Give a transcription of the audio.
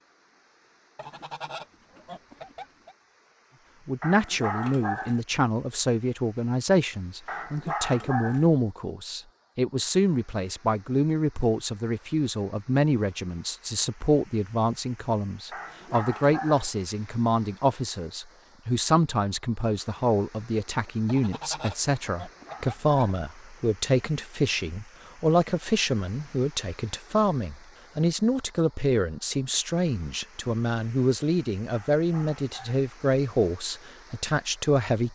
would naturally move in the channel of Soviet organizations and could take a more normal course. It was soon replaced by gloomy reports of the refusal of many regiments to support the advancing columns, of the great losses in commanding officers, who sometimes composed the whole of the attacking units, etc. Like a farmer who had taken to fishing, or like a fisherman who had taken to farming, and his nautical appearance seemed strange to a man who was leading a very meditative grey horse attached to a heavy